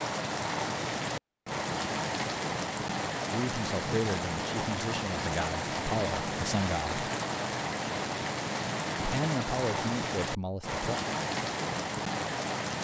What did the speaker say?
Believed himself greater than the chief musician of the gods, Apollo, the sun god. Pan and Apollo came before Tmolus the Plot.